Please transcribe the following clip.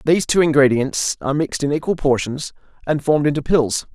These two ingredients are mixed in equal portions and formed into pills.